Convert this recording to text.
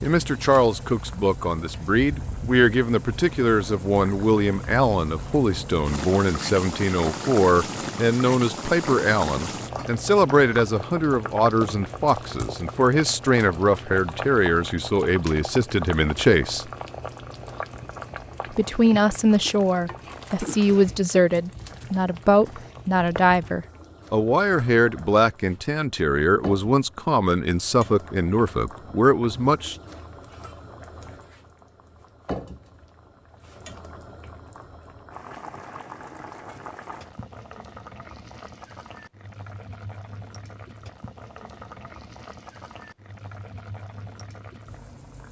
In Mr. Charles Cook's book on this breed, we are given the particulars of one William Allen of Holystone, born in 1704 and known as Piper Allen, and celebrated as a hunter of otters and foxes, and for his strain of rough-haired terriers who so ably assisted him in the chase. Between us and the shore, the sea was deserted. Not a boat, not a diver. A wire-haired black and tan terrier was once common in Suffolk and Norfolk, where it was much